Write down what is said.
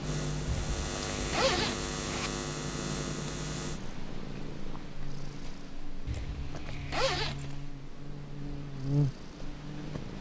(no speech)